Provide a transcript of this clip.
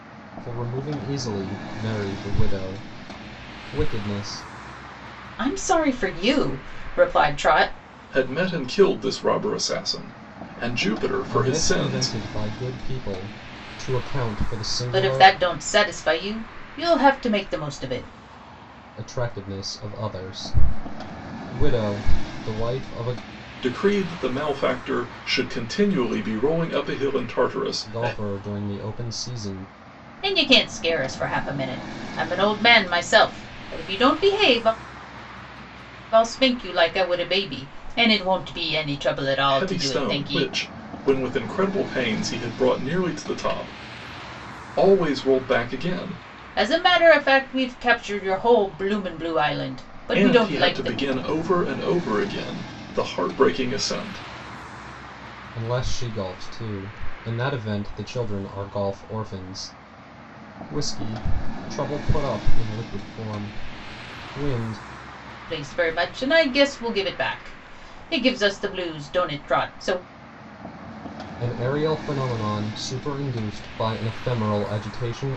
For removing easily, Mary the widow. Wickedness. I'm sorry for you, replied Trot. Had met and killed this robber-assassin, and Jupiter for his sins. By good people, to account for the singular... But if that don't satisfy you, you'll have to make the most of it. Attractiveness of others. Widow, the wife of a... Decreed that the malefactor should continually be rolling up a hill in Tartarus. Golfer during the open season. And you can't scare us for half a minute. I'm an old man myself, but if you don't behave, I'll spank you like I would a baby, and it won't be any trouble at all to do it, thank you. Which, when with incredible pains he had brought nearly to the top, always rolled back again. As a matter of fact, we've captured your whole bloomin' Blue Island, but we don't like to begin over and over again the heartbreaking ascent. Unless she golfs too. In that event, the children are golf orphans. Whiskey, trouble put up in liquid form. Wind. Thanks very much, and I guess we'll give it back. It gives us the blues, don't it, Trot? So... An aerial phenomenon super-induced by an ephemeral agitation